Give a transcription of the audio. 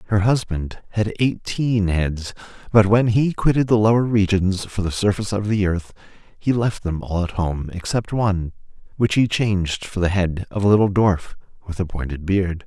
Her husband had 18 heads, but when he quitted the lower regions for the surface of the earth, he left them all at home except one, which he changed for the head of a little dwarf with a pointed beard.